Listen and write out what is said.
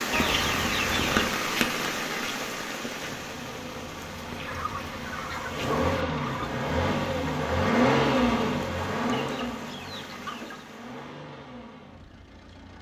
(no speech)